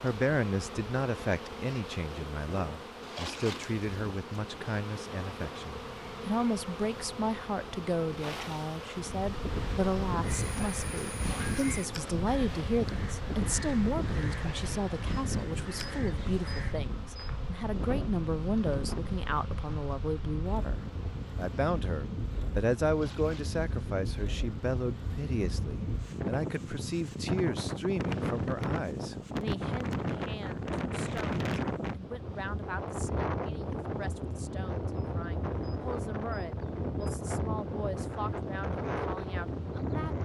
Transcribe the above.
Her barrenness did not affect any change in my love. I still treated her with much kindness and affection. It almost breaks my heart to go, dear child, she said, but alas, it must be. The princess was delighted to hear this, and still more pleased when she saw the castle, which was full of beautiful things, and had a great number of windows looking out upon the lovely blue water. I bound her, but as I was going to sacrifice her, she bellowed piteously, and I could perceive tears streaming from her eyes. And he hent in hand took stones, and went round about the city, beating her breast with the stones, and crying, "Hold the Murid," whilst the small boys flocked round him, calling out, "A madman!